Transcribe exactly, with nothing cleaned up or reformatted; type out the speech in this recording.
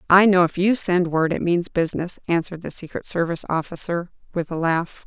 "I know if you send word it means business," answered the Secret Service officer with a laugh.